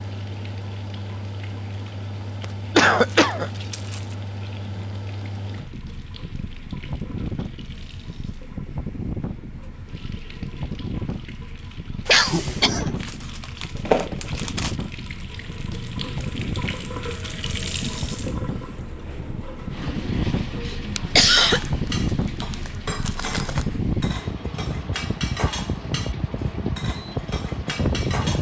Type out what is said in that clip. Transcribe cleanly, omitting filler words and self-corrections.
(no speech)